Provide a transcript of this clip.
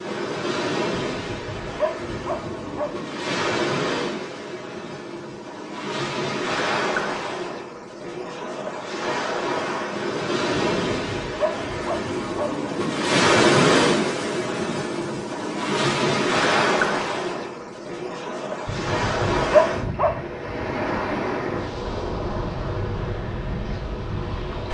(no speech)